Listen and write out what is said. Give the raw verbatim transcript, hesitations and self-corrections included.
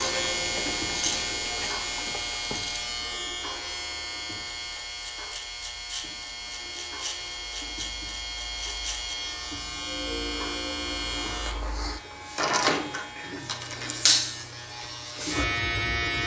(no speech)